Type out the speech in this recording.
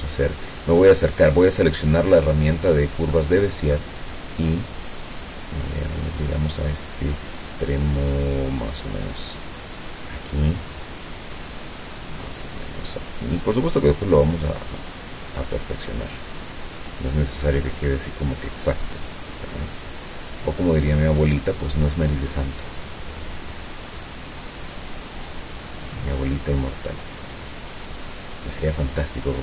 hacer. Me voy a acercar, voy a seleccionar la herramienta de curvas de Bézier y digamos a este extremo más o menos aquí, y por supuesto que después lo vamos a perfeccionar. No es necesario que quede así como que exacto, ¿verdad? O como diría mi abuelita, pues no es nariz de santo. Mi abuelita inmortal. Sería fantástico